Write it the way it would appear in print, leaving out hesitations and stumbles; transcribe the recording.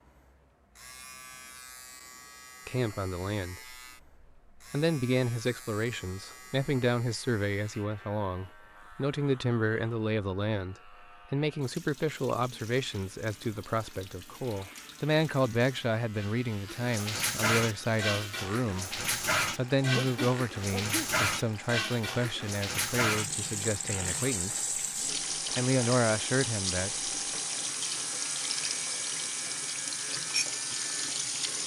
camp on the land, and then began his explorations, mapping down his survey as he went along, noting the timber and the lay of the land, and making superficial observations as to the prospect of coal. The man called Bagshaw had been reading the Times on the other side of the room, but then he moved over to me with some trifling question as a prelude to suggesting an acquaintance, and Leonora assured him that